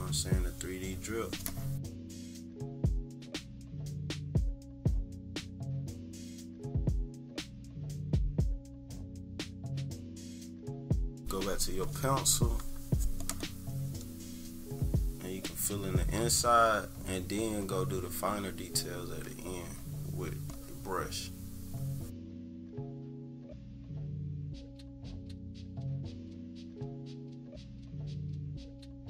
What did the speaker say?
what I'm saying, the 3D drip. Go back to your pencil, and you can fill in the inside, and then go do the finer details at the end with the brush.